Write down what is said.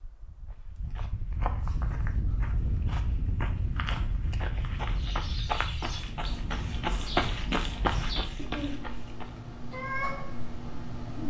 (no speech)